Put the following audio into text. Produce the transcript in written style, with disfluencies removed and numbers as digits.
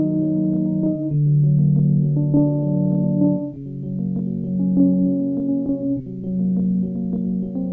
(no speech)